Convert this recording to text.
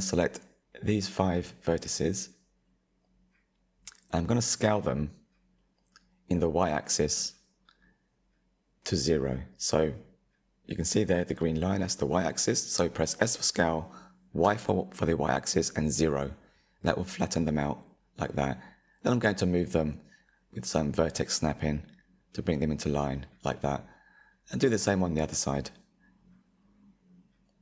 select these 5 vertices. I'm going to scale them in the y-axis to 0. So you can see there the green line, that's the y-axis. So press S for scale, Y for the y-axis, and 0. That will flatten them out like that. Then I'm going to move them with some vertex snapping to bring them into line like that. And do the same on the other side.